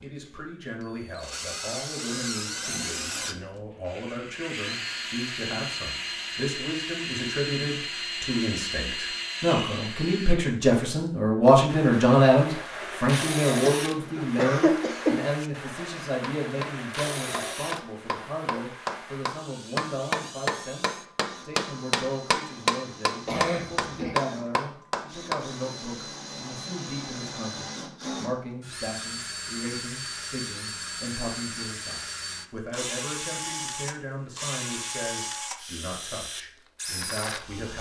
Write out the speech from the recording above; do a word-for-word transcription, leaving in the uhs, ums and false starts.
It is pretty generally held that all a woman needs to do to know all about children is to have some. This wisdom is attributed to instinct. No, can you picture Jefferson, or Washington, or John Adams franking their wardrobe through the mail and having the facetious idea of making the government responsible for the cargo for the sum of one dollar and five cents? State from Bordeaux creatures know today. I am forced to get down, however. She took out her notebook and was soon deep in this conference, marking, dashing, erasing, figuring, and talking to herself, without ever attempting to tear down the sign which says, "Do not touch." In fact, we have